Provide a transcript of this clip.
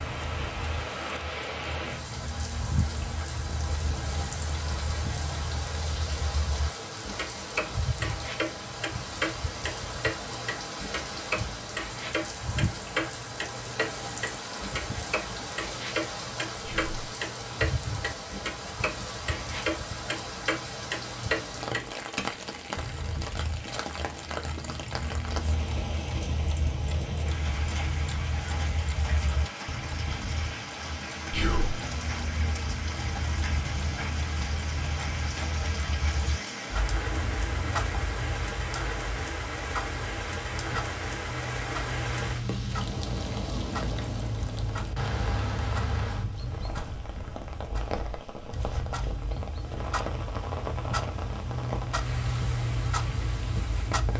(no speech)